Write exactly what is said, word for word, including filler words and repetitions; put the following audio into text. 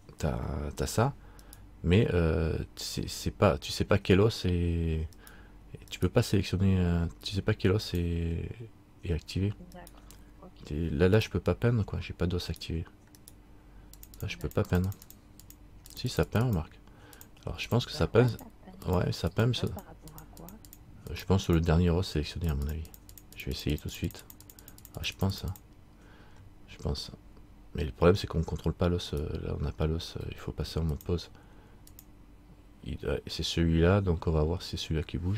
t'as t'as ça, mais euh, c'est pas, tu sais pas quel os est, tu peux pas sélectionner, euh, tu sais pas quel os est, est activé. Okay. Là, là, je peux pas peindre quoi, j'ai pas d'os activé. Là, je peux pas peindre. Si ça peint, remarque. Alors, je pense que ça peint. Ouais, ça peint, mais ça... Je pense que le dernier os sélectionné à mon avis. Je vais essayer tout de suite. Ah, je pense. Hein. Je pense. Mais le problème c'est qu'on ne contrôle pas l'os. Là on n'a pas l'os. Il faut passer en mode pause. C'est celui-là, donc on va voir si c'est celui-là qui bouge.